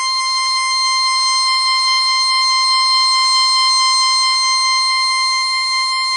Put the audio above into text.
(no speech)